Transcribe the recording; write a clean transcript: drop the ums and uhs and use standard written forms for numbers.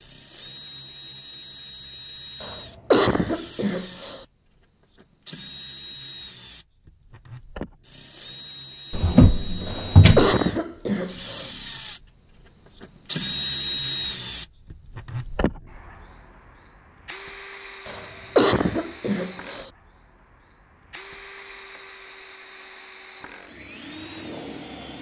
(no speech)